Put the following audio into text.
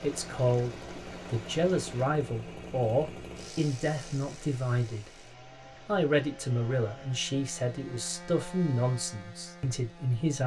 It's called The Jealous Rival, or In Death Not Divided. I read it to Marilla and she said it was stuff and nonsense, hinted in his